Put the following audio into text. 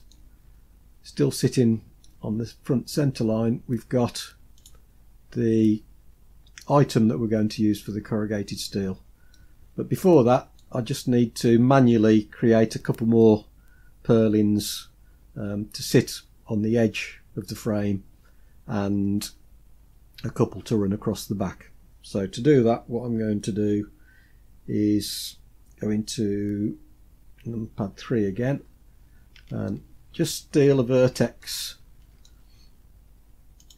Still sitting on the front center line, we've got the item that we're going to use for the corrugated steel. But before that, I just need to manually create a couple more purlins to sit on the edge of the frame and a couple to run across the back. So to do that, what I'm going to do is go into numpad 3 again and just steal a vertex